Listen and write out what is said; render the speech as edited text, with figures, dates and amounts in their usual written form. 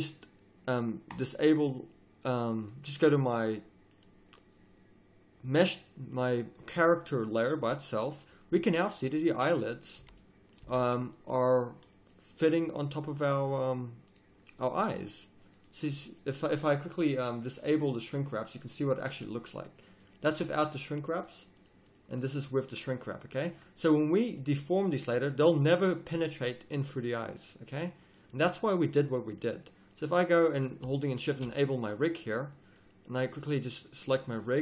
disable, just go to my mesh, my character layer by itself. We can now see that the eyelids are fitting on top of our eyes. See, if I quickly disable the shrink wraps, you can see what it actually looks like. That's without the shrink wraps, and this is with the shrink wrap, okay? So when we deform these later, they'll never penetrate in through the eyes, okay? And that's why we did what we did. So if I go and holding in shift and enable my rig here, and I quickly just select my rig,